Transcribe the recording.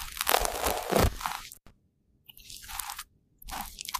(no speech)